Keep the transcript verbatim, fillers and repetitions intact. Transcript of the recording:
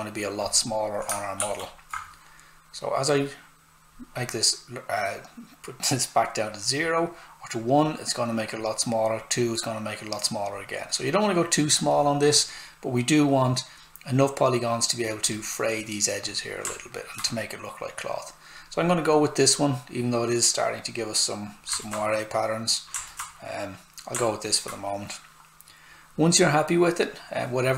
going to be a lot smaller on our model. So as I make this, uh, put this back down to zero or to one, it's going to make it a lot smaller. Two is going to make it a lot smaller again. So you don't want to go too small on this, but we do want enough polygons to be able to fray these edges here a little bit and to make it look like cloth. So I'm going to go with this one, even though it is starting to give us some some moire patterns. Um, I'll go with this for the moment. Once you're happy with it, uh, whatever